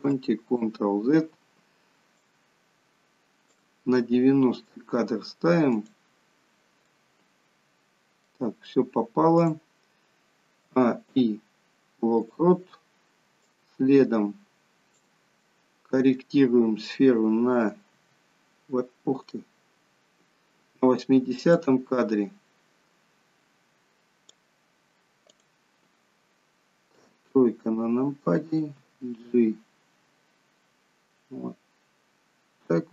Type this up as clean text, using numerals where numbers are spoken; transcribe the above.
Ctrl-Z. На 90 кадр ставим. Так, все попало. И локрот. Следом корректируем сферу на 80 кадре. Тройка на нампаде. G. Вот. Так.